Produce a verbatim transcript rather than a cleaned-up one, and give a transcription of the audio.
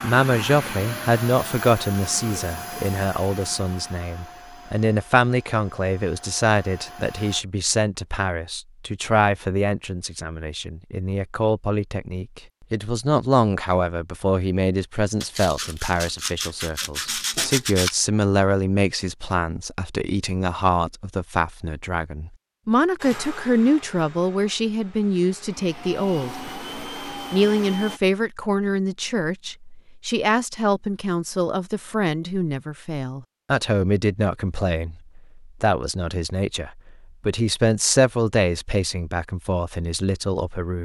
Mama Joffre had not forgotten the Caesar in her older son's name, and in a family conclave it was decided that he should be sent to Paris to try for the entrance examination in the École Polytechnique. It was not long, however, before he made his presence felt in Paris official circles. Sigurd similarly makes his plans after eating the heart of the Fafnir dragon. Monica took her new trouble where she had been used to take the old. Kneeling in her favorite corner in the church, she asked help and counsel of the friend who never failed. At home he did not complain. That was not his nature, but he spent several days pacing back and forth in his little upper room.